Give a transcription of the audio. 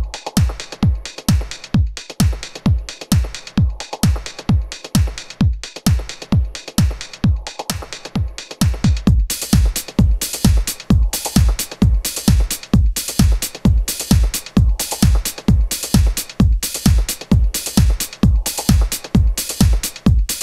(no speech)